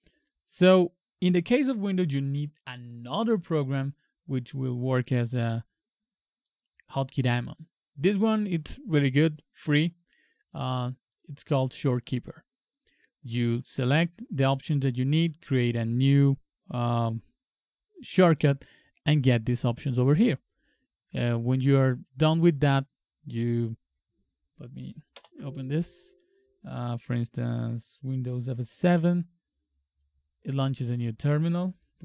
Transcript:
So in the case of Windows, you need another program which will work as a hotkey daemon. This one, it's really good, free. It's called ShortKeeper. You select the options that you need, create a new shortcut, and get these options over here. When you are done with that, let me open this. For instance, Windows F7. It launches a new terminal.